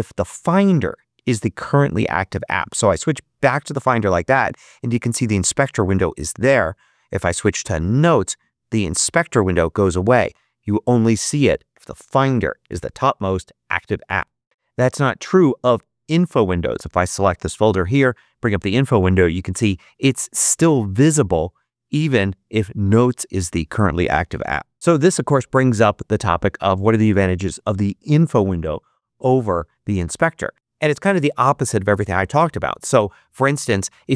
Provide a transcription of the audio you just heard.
if the Finder is the currently active app. So I switch back to the Finder like that, and you can see the inspector window is there. If I switch to Notes, the inspector window goes away. You only see it if the Finder is the topmost active app. That's not true of info windows. If I select this folder here, bring up the info window, you can see it's still visible even if Notes is the currently active app. So this, of course, brings up the topic of what are the advantages of the info window over the inspector. And it's kind of the opposite of everything I talked about. So for instance, if